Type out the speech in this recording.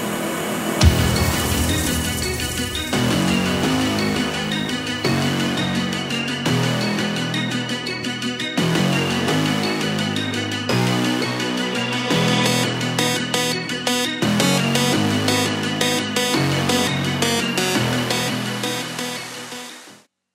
(no speech)